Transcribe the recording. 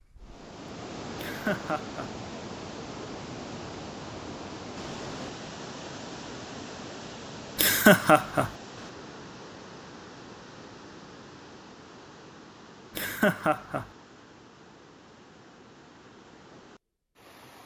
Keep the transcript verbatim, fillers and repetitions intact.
(no speech)